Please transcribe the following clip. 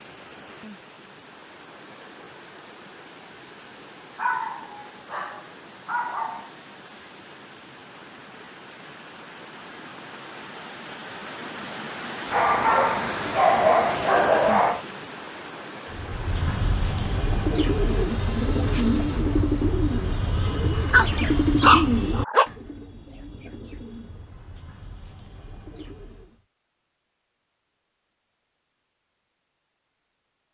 (no speech)